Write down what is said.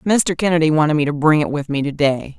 Mr. Kennedy wanted me to bring it with me today.